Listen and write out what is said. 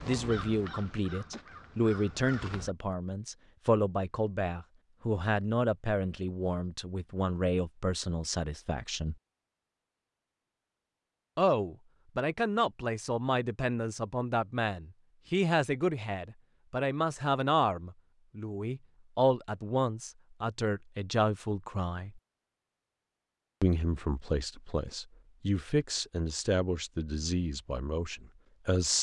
This review completed, Louis returned to his apartment, followed by Colbert, who had not apparently warmed with one ray of personal satisfaction. "Oh, but I cannot place all my dependence upon that man. He has a good head, but I must have an arm." Louis, all at once, uttered a joyful cry. Moving him from place to place, you fix and establish the disease by motion, as